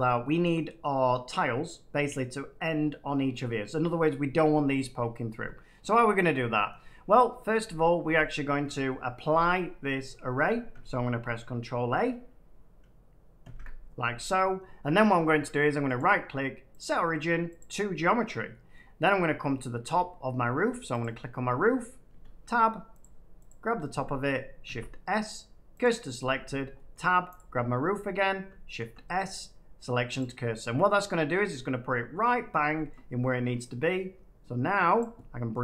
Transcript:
we need our tiles basically to end on each of these. In other words, we don't want these poking through. So how are we going to do that? Well, first of all, we're actually going to apply this array. So I'm going to press Ctrl A, like so. And then what I'm going to do is I'm going to right click, set origin to geometry. Then I'm going to come to the top of my roof. So I'm going to click on my roof, tab, grab the top of it, Shift S, cursor selected, tab, grab my roof again, Shift S, selection to cursor. And what that's going to do is it's going to put it right bang in where it needs to be. So now I can bring